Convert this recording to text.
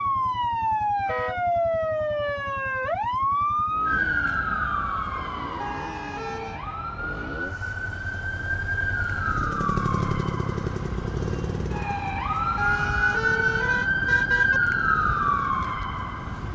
(no speech)